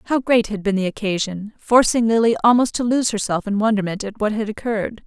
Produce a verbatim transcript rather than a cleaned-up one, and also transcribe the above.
How great had been the occasion, forcing Lily almost to lose herself in wonderment at what had occurred.